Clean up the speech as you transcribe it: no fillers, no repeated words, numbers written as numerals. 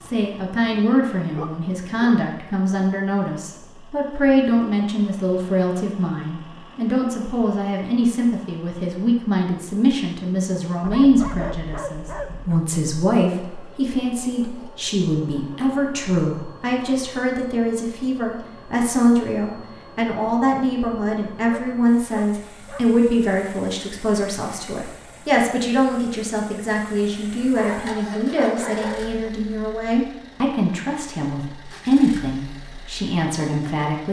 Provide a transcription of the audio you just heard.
Say a kind word for him when his conduct comes under notice. But pray don't mention this little frailty of mine, and don't suppose I have any sympathy with his weak-minded submission to Mrs. Romaine's prejudices. Once his wife, he fancied she would be ever true. I have just heard that there is a fever at Sondrio, and all that neighborhood and everyone says it would be very foolish to expose ourselves to it. Yes, but you don't look at yourself exactly as you do at a painted window, said Amy in her demure way. I can trust him with anything, she answered emphatically.